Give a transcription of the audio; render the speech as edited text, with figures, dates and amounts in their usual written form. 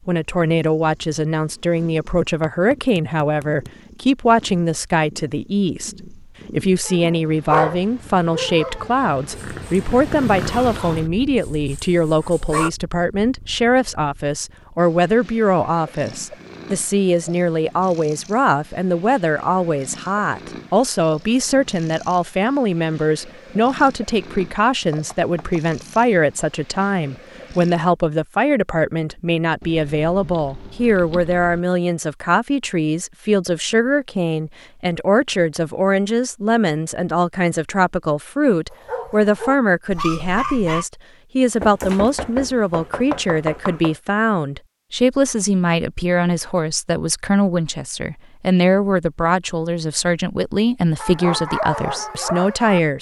When a tornado watch is announced during the approach of a hurricane, however, keep watching the sky to the east. If you see any revolving, funnel-shaped clouds, report them by telephone immediately to your local police department, sheriff's office, or weather bureau office. The sea is nearly always rough and the weather always hot. Also, be certain that all family members know how to take precautions that would prevent fire at such a time, when the help of the fire department may not be available. Here, where there are millions of coffee trees, fields of sugar cane, and orchards of oranges, lemons, and all kinds of tropical fruit, where the farmer could be happiest, he is about the most miserable creature that could be found. Shapeless as he might appear on his horse, that was Colonel Winchester, and there were the broad shoulders of Sergeant Whitley and the figures of the others. Snow tires.